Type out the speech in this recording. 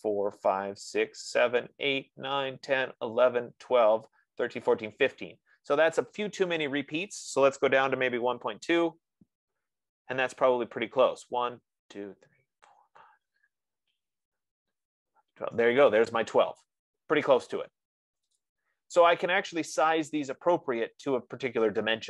4, 5, 6, 7, 8, 9, 10, 11, 12, 13, 14, 15. So that's a few too many repeats. So let's go down to maybe 1.2. And that's probably pretty close. 1, 2, 3, 4, 5, 12. There you go. There's my 12. Pretty close to it. So I can actually size these appropriate to a particular dimension.